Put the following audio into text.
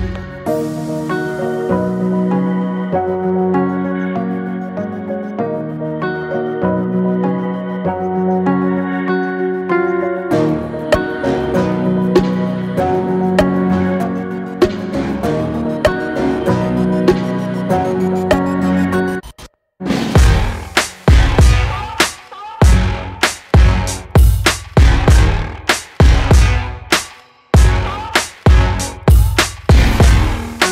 (no speech)